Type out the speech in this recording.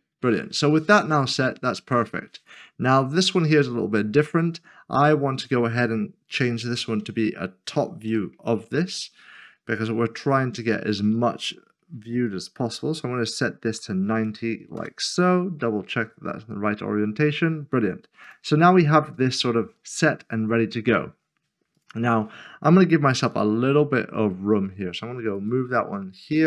Brilliant. So with that now set, that's perfect. Now this one here is a little bit different. I want to go ahead and change this one to be a top view of this, because what we're trying to get as much viewed as possible. So I'm going to set this to 90 like so, double check that that's the right orientation. Brilliant. So now we have this sort of set and ready to go. Now I'm going to give myself a little bit of room here. So I'm going to go move that one here.